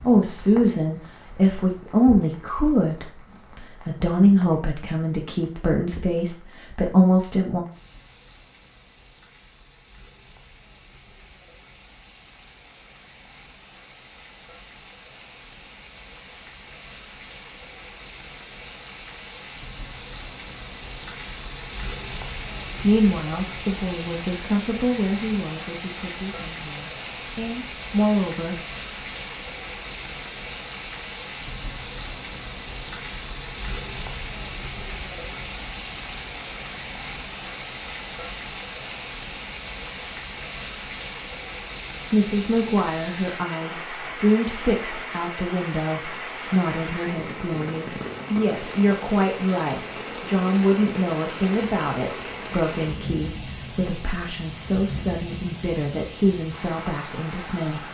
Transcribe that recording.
Oh, Susan, if we only could!" A dawning hope had come into Keith Burton's face, but almost at once Meanwhile, the boy was as comfortable where he was as he could be anywhere, and, moreover, Mrs. McGuire, her eyes streamed fixed out the window, nodded her head slowly. "Yes, you're quite right. John wouldn't know a thing about it," broke in Keith, with a passion so sudden and bitter that Susan fell back in dismay.